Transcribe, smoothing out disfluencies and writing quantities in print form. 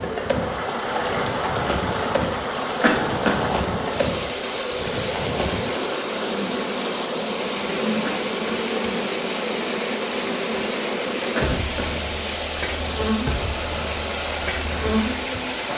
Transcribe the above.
(no speech)